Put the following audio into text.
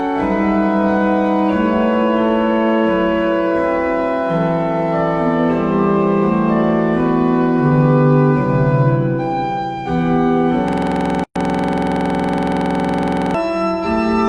(no speech)